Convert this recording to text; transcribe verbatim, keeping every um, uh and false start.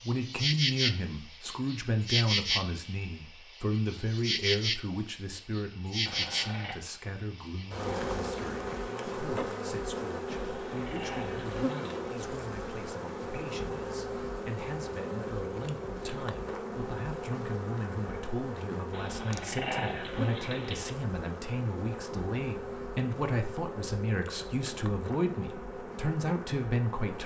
When it came near him, Scrooge bent down upon his knee, for in the very air through which this spirit moved it seemed to scatter gloom and mystery. "Look," said Scrooge, "in which way the window is where my place of occupation is, and has been for a length of time. What the half-drunken woman whom I told you of last night said to me, when I tried to see him and obtain a week's delay, and what I thought was a mere excuse to avoid me, turns out to have been quite